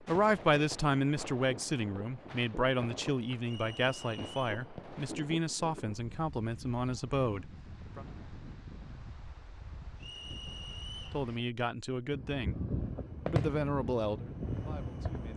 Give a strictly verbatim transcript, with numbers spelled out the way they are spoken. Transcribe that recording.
Arrived by this time in Mister Wegg's sitting room, made bright on the chilly evening by gaslight and fire, Mister Venus softens and compliments him on his abode. Told him he had gotten to a good thing. But the venerable elder,